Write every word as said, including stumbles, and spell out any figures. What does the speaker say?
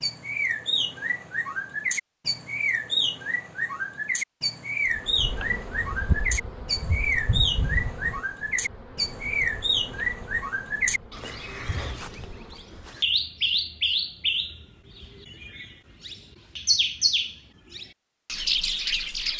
(no speech)